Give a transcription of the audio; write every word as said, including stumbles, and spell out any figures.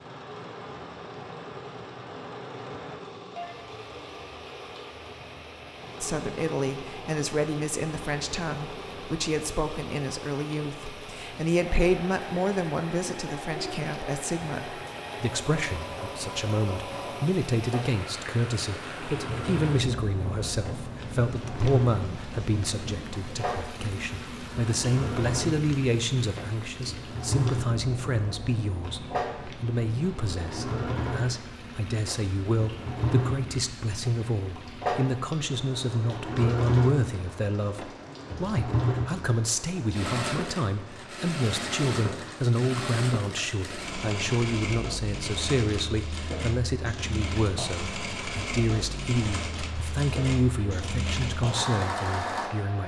southern Italy, and his readiness in the French tongue, which he had spoken in his early youth. And he had paid more than one visit to the French camp at Sigma. The expression at such a moment militated against courtesy, but even Missus Greenough herself felt that the poor man had been subjected to provocation. May the same blessed alleviations of anxious, sympathizing friends be yours, and may you possess, as I dare say you will, the greatest blessing of all, in the consciousness of not being unworthy of their love. Why, I'll come and stay with you half my time, and nurse the children, as an old grand-aunt should. I'm sure you would not say it so seriously, unless it actually were so. Dearest Eve, thanking you for your affectionate concern for me during my